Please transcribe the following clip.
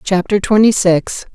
Chapter 26.